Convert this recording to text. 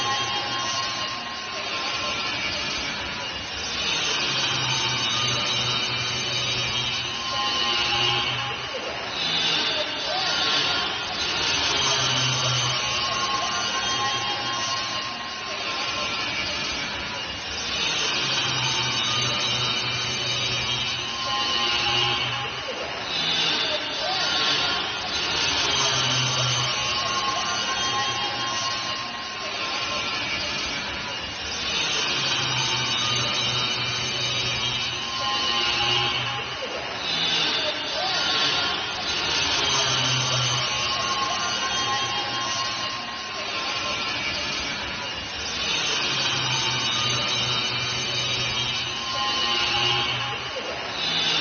(no speech)